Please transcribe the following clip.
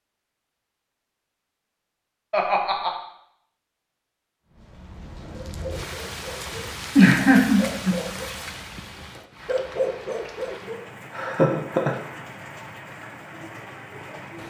(no speech)